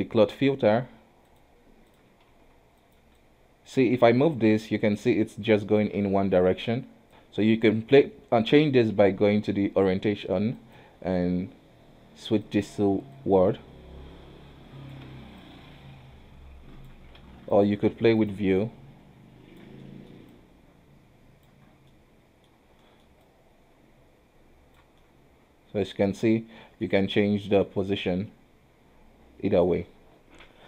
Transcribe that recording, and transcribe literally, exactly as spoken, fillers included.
cloth filter. See, if I move this, you can see it's just going in one direction. So you can play and change this by going to the orientation and switch this to word, or you could play with view. So as you can see, you can change the position either way.